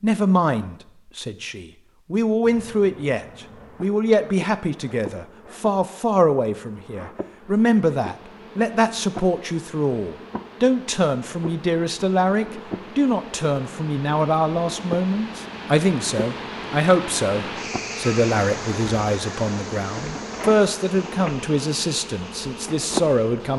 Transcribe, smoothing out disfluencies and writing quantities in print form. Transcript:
"Never mind," said she. "We will win through it yet. We will yet be happy together, far, far away from here. Remember that. Let that support you through all. Don't turn from me, dearest Alaric. Do not turn from me now at our last moment." "I think so. I hope so," said Alaric with his eyes upon the ground. First that had come to his assistance since this sorrow had come